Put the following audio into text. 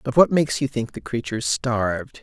But what makes you think the creatures starved?